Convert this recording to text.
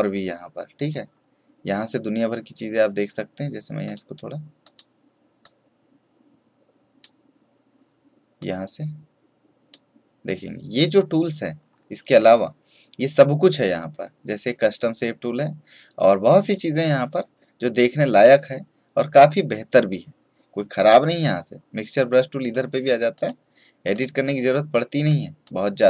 और भी यहाँ पर, ठीक है। यहाँ से दुनिया भर की चीज़ें आप देख सकते हैं। जैसे मैं यहाँ इसको थोड़ा यहाँ से देखेंगे, ये जो टूल्स है इसके अलावा ये सब कुछ है यहाँ पर। जैसे कस्टम सेव टूल है और बहुत सी चीज़ें यहाँ पर जो देखने लायक है और काफ़ी बेहतर भी है, कोई ख़राब नहीं है। यहाँ से मिक्सचर ब्रश टूल इधर पे भी आ जाता है, एडिट करने की ज़रूरत पड़ती नहीं है बहुत ज़्यादा।